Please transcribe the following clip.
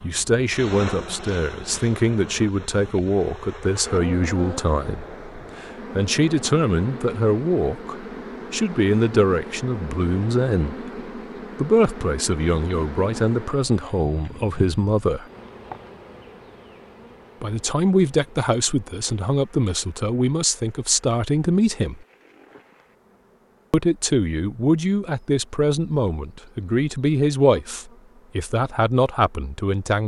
Eustacia went upstairs, thinking that she would take a walk at this her usual time, and she determined that her walk should be in the direction of Bloom's End, the birthplace of young Yeobright and the present home of his mother. By the time we've decked the house with this and hung up the mistletoe, we must think of starting to meet him. Put it to you, would you at this present moment agree to be his wife, if that had not happened to entangle